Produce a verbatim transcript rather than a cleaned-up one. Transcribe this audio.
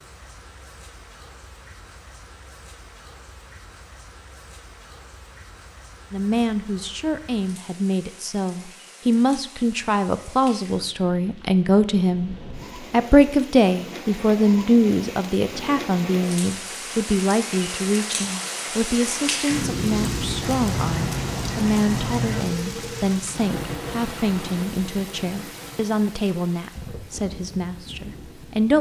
The man whose sure aim had made it so. He must contrive a plausible story and go to him. At break of day, before the news of the attack on Viamede would be likely to reach him, with the assistance of Nap's strong arm, the man tottered in, then sank, half fainting, into a chair. "It is on the table, Nap," said his master, "and don't